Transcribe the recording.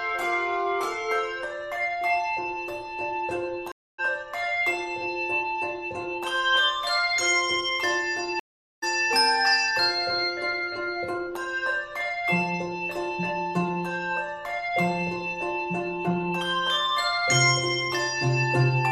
(no speech)